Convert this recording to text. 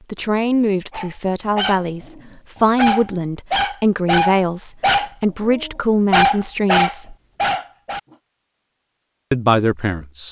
The train moved through fertile valleys, fine woodland, and green vales, and bridged cool mountain streams. By their parents.